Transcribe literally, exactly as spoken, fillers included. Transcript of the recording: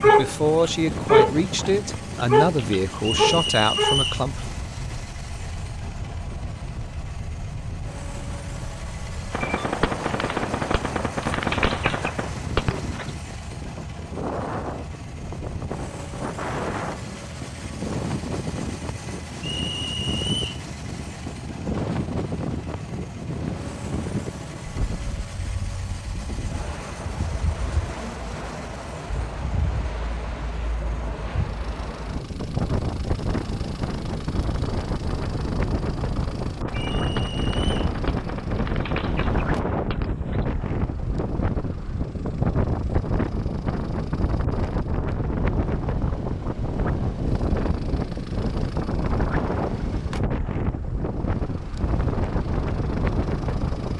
Before she had quite reached it, another vehicle shot out from a clump.